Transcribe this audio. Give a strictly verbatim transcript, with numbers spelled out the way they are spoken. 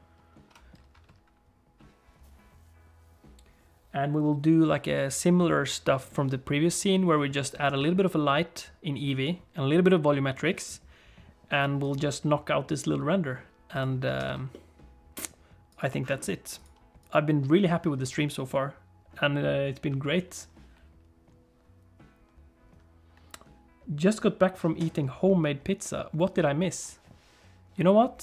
And we will do like a similar stuff from the previous scene where we just add a little bit of a light in Eevee and a little bit of volumetrics, and we'll just knock out this little render. And um, I think that's it. I've been really happy with the stream so far, and uh, it's been great. Just got back from eating homemade pizza. What did I miss? You know what?